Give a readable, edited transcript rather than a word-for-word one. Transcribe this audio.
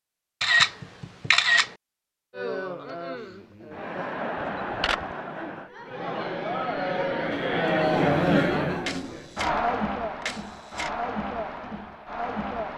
(no speech)